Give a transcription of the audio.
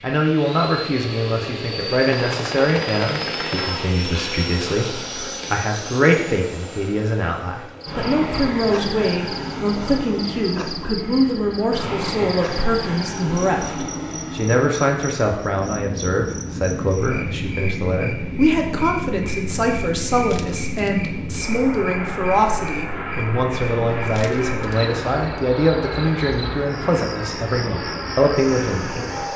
I know you will not refuse me unless you think it right and necessary, and," he continued mischievously, "I have great faith in Katie as an ally." But no primrose way nor clicking cue could woo the remorseful soul of Perkins the bereft. "She never signs herself Brown, I observe," said Clover as she finished the letter. We had confidence in Cypher's sullenness and smoldering ferocity. When once her little anxieties had been laid aside, the idea of the coming journey grew in pleasantness every moment, developing within me.